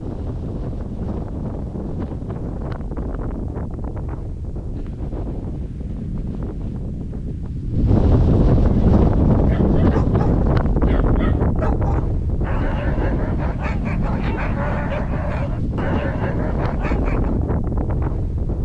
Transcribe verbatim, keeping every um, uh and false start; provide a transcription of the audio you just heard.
(no speech)